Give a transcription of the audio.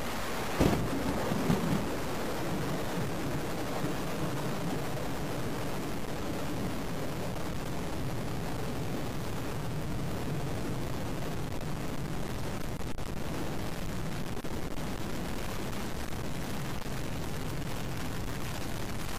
(no speech)